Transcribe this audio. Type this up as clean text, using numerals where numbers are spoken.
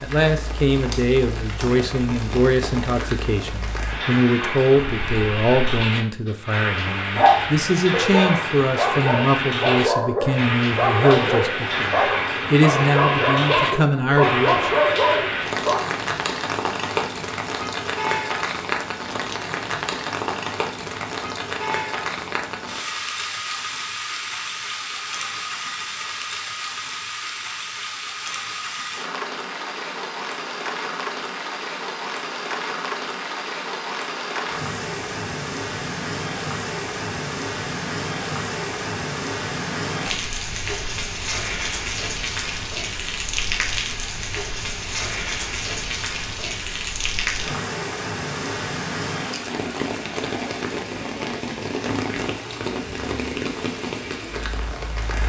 At last came a day of rejoicing and glorious intoxication, when we were told that they were all going into the firing line. This is a change for us from the muffled voice of the cannoneer we heard just before. It is now beginning to come in our direction.